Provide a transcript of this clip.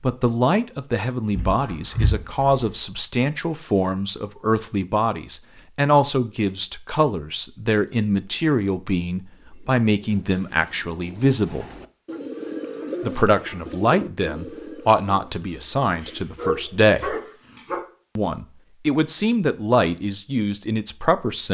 But the light of the heavenly bodies is a cause of substantial forms of earthly bodies, and also gives to colors their immaterial being by making them actually visible. The production of light, then, ought not to be assigned to the first day. 1. It would seem that light is used in its proper sense